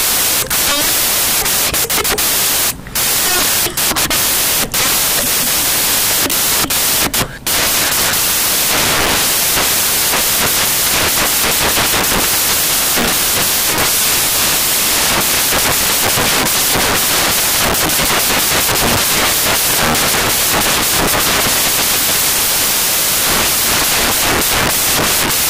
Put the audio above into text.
(no speech)